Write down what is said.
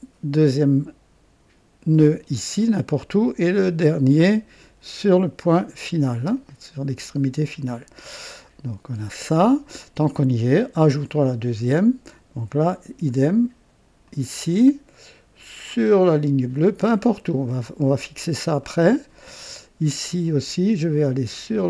deuxième nœud ici, n'importe où, et le dernier sur le point final, hein, sur l'extrémité finale. Donc on a ça, tant qu'on y est, ajoutons la deuxième, donc là, idem, ici, sur la ligne bleue, peu importe où, on va fixer ça après. Ici aussi, je vais aller sur